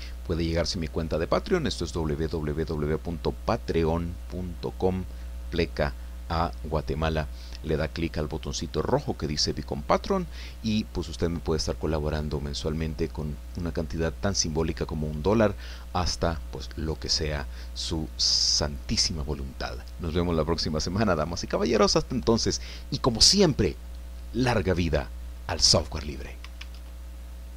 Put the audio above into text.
Puede llegarse a mi cuenta de Patreon, esto es www.patreon.com/pleca a Guatemala. Le da clic al botoncito rojo que dice Become Patron y pues usted me puede estar colaborando mensualmente con una cantidad tan simbólica como $1 hasta pues lo que sea su santísima voluntad. Nos vemos la próxima semana, damas y caballeros. Hasta entonces, y como siempre, larga vida al software libre.